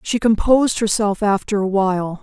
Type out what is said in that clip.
She composed herself after a while.